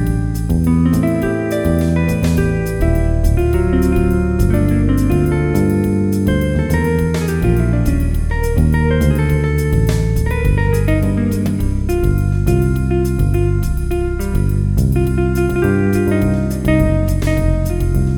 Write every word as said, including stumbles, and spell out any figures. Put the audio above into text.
(no speech)